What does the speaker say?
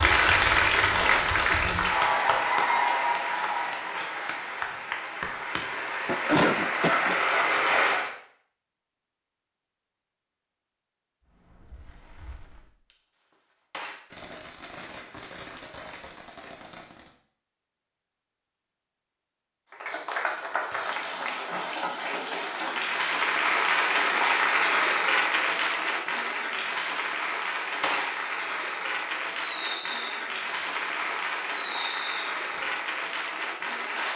(no speech)